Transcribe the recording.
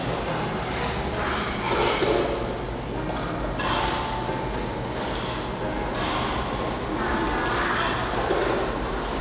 (no speech)